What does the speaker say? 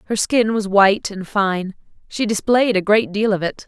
Her skin was white and fine. She displayed a great deal of it.